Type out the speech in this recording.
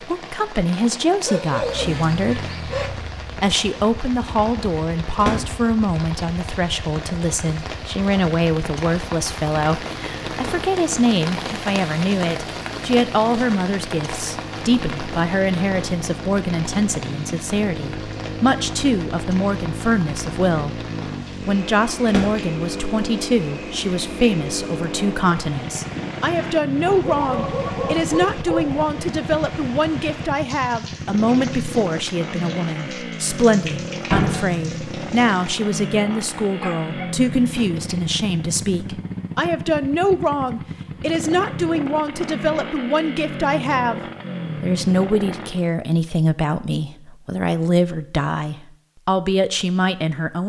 What company has Josie got, she wondered, as she opened the hall door and paused for a moment on the threshold to listen. She ran away with a worthless fellow. I forget his name, if I ever knew it. She had all her mother's gifts, deepened by her inheritance of Morgan intensity and sincerity, much, too, of the Morgan firmness of will. When Jocelyn Morgan was 22, she was famous over 2 continents. I have done no wrong. It is not doing wrong to develop the one gift I have. A moment before, she had been a woman, splendid, unafraid. Now she was again the schoolgirl, too confused and ashamed to speak. I have done no wrong. It is not doing wrong to develop the one gift I have. There's nobody to care anything about me, whether I live or die. Albeit she might in her own